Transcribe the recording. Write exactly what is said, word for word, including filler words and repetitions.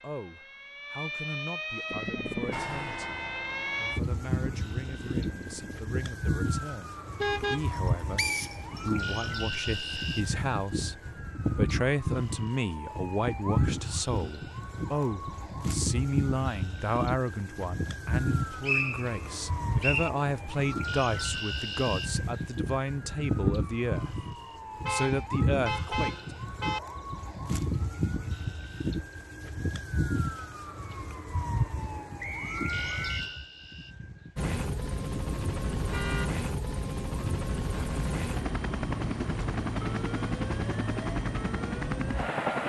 Oh, how can there not be Arden for eternity, and for the marriage ring of rings, the ring of the return? He, however, who whitewasheth his house, betrayeth unto me a whitewashed soul. Oh, see me lying, thou arrogant one, and imploring grace. If ever I have played dice with the gods at the divine table of the earth, so that the earth quaked,